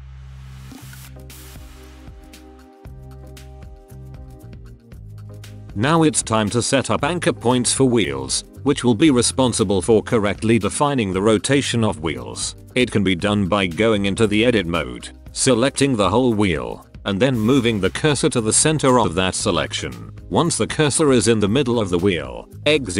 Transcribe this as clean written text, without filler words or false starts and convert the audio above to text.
Now it's time to set up anchor points for wheels, which will be responsible for correctly defining the rotation of wheels. It can be done by going into the edit mode, selecting the whole wheel, and then moving the cursor to the center of that selection. Once the cursor is in the middle of the wheel, exit